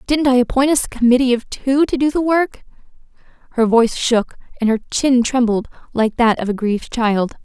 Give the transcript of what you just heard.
Didn't I appoint us a committee of 2 to do the work?" Her voice shook, and her chin trembled like that of a grieved child.